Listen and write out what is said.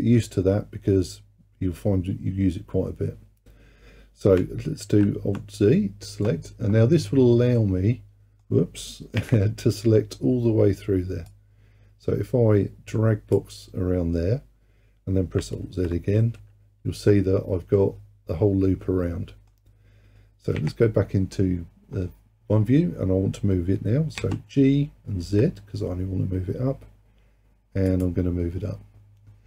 used to that because you'll find you use it quite a bit. So let's do Alt-Z to select, and now this will allow me, whoops, to select all the way through there. So if I drag box around there and then press Alt-Z again, you'll see that I've got the whole loop around. So let's go back into the one view, and I want to move it now. So G and Z, because I only want to move it up, and I'm going to move it up.